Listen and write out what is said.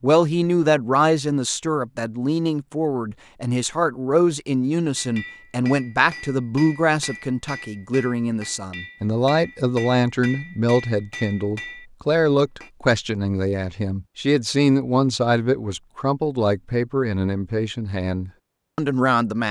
Well he knew that rise in the stirrup, that leaning forward, and his heart rose in unison and went back to the bluegrass of Kentucky glittering in the sun. In the light of the lantern Milt had kindled, Claire looked questioningly at him. She had seen that one side of it was crumpled like paper in an impatient hand. And round the